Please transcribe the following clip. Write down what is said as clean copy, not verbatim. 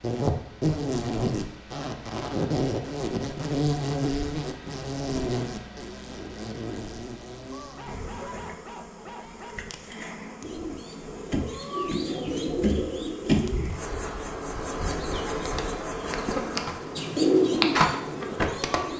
(no speech)